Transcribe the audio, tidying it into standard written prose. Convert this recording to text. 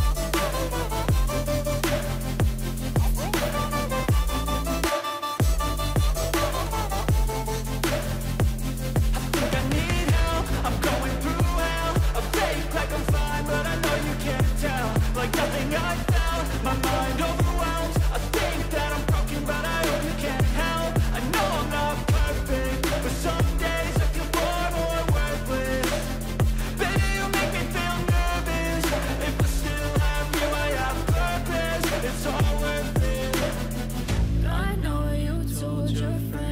(no speech)